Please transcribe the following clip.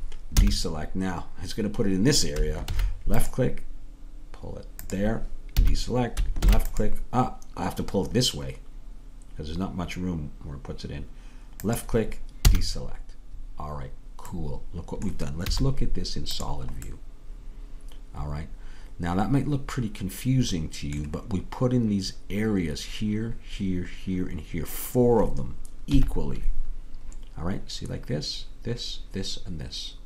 deselect. Now it's going to put it in this area. Left click, pull it there, deselect, left click. I have to pull it this way because there's not much room where it puts it in. Left click, deselect. All right, cool. Look what we've done. Let's look at this in solid view. All right, now that might look pretty confusing to you, but we put in these areas here, here, here, and here, 4 of them equally. All right, see, like this, this, this, and this.